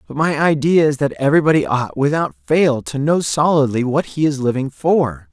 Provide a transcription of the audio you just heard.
But my idea is that everybody ought, without fail, to know solidly what he is living for.